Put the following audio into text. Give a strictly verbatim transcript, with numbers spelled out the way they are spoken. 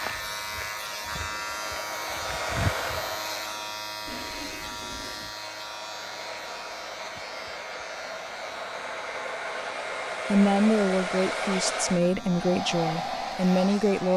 And then there were great feasts made, and great joy, and many great lords